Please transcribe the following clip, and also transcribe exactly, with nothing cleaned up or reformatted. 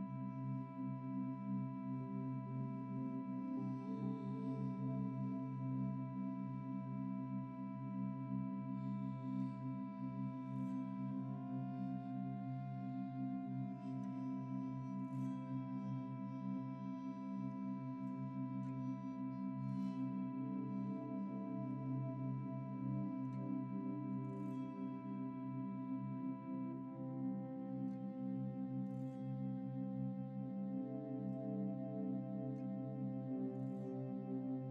(no speech)